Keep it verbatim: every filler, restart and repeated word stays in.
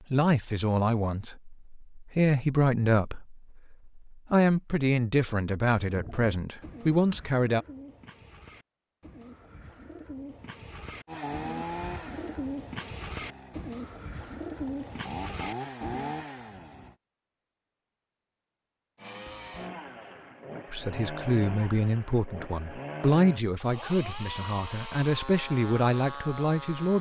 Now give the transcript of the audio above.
Life is all I want." Here he brightened up. "I am pretty indifferent about it at present. We once carried out..." that his clue may be an important one. "Oblige you if I could, Mister Harker, and especially would I like to oblige his lordship."